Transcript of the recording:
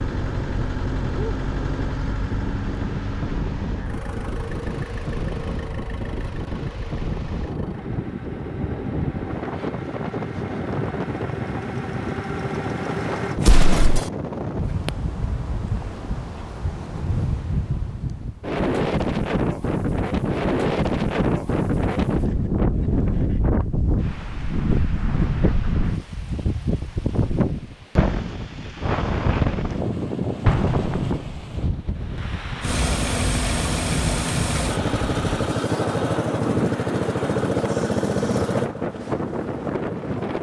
(no speech)